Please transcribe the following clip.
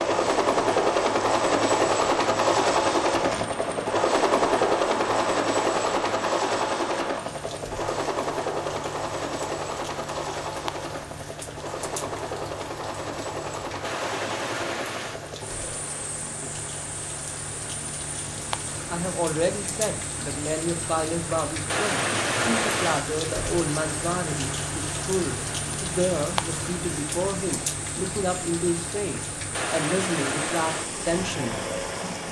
I have already said that many of Kailash Babu's friends seem to flatter the old man's vanity is full. There was seated before him, looking up into his face and listening to flat tension.